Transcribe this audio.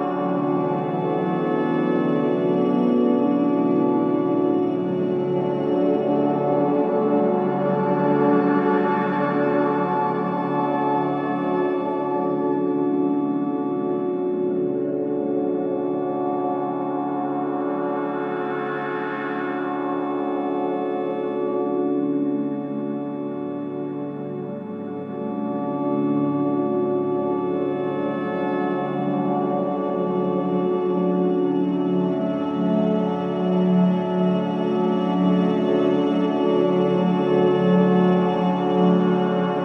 (no speech)